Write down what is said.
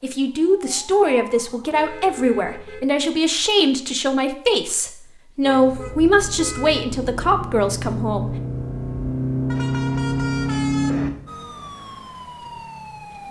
If you do, the story of this will get out everywhere, and I shall be ashamed to show my face. No, we must just wait until the cop girls come home.